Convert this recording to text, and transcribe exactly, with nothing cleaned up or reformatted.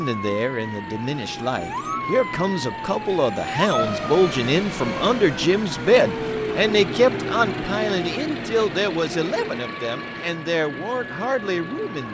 there in the diminished light, here comes a couple of the hounds bulging in from under Jim's bed, and they kept on piling in till there was eleven of them, and there warn't hardly room in